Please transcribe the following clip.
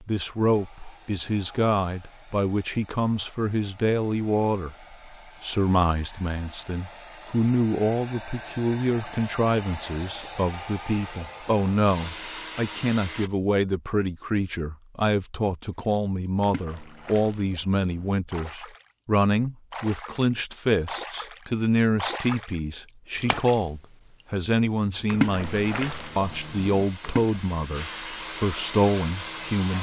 This rope is his guide by which he comes for his daily water, surmised Manston, who knew all the peculiar contrivances of the people. Oh no, I cannot give away the pretty creature I have taught to call me mother all these many winters. Running with clenched fists to the nearest teepees, she called, "Has anyone seen my baby?" Watched the old toad mother, her stolen human